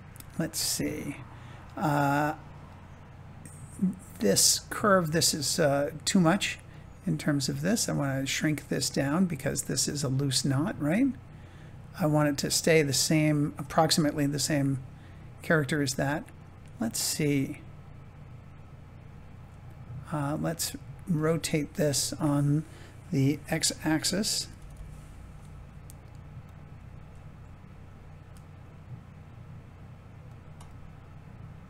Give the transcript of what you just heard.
let's see, this curve, this is too much in terms of this. I want to shrink this down because this is a loose knot, right? I want it to stay the same, approximately the same character as that. Let's see. Let's rotate this on the x-axis.